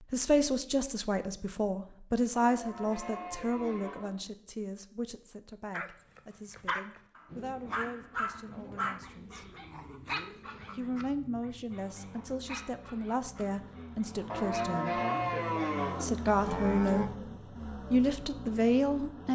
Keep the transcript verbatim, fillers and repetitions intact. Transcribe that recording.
His face was just as white as before, but his eyes had lost that terrible look of unshed tears which had set her back, at his bidding, without a word of question or remonstrance. He remained motionless until she stepped from the last stair and stood close to him. Said Garth very low, "You lifted the veil, and